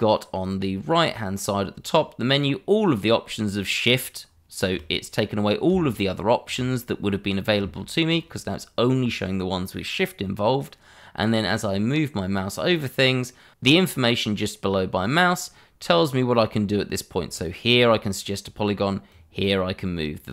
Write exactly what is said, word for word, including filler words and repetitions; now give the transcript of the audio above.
got on the right hand side at the top of the menu all of the options of Shift. So it's taken away all of the other options that would have been available to me, because now it's only showing the ones with Shift involved. And then as I move my mouse over things, the information just below my mouse tells me what I can do at this point. So here I can suggest a polygon, here I can move the